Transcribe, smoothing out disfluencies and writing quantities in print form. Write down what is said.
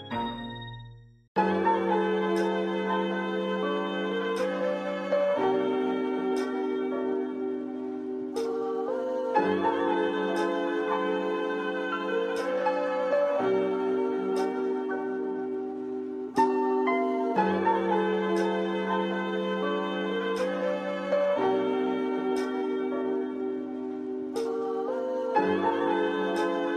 (no speech)